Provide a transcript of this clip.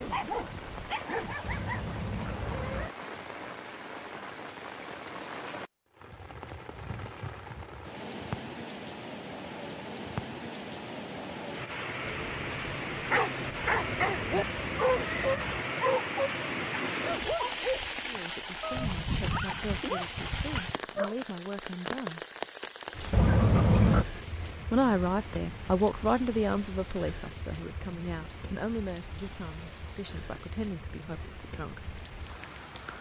When I arrived there, I walked right into the arms of a police officer who was coming out and only managed to disarm his suspicions by pretending to be hopelessly drunk.